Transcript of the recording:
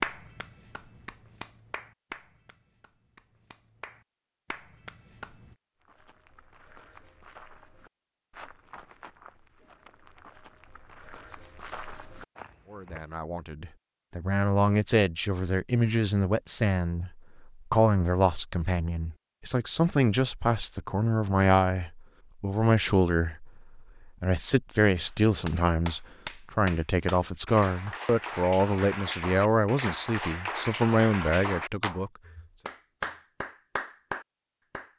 More than I wanted. They ran along its edge over their images in the wet sand, calling their lost companion. It's like something just past the corner of my eye, over my shoulder, and I sit very still sometimes, trying to take it off its guard. But for all the lateness of the hour, I wasn't sleepy, so from my own bag I took a book.